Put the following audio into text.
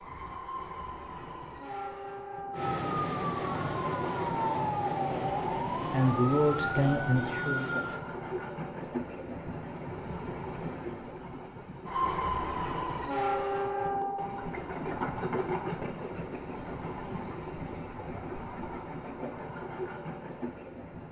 And rewards can ensure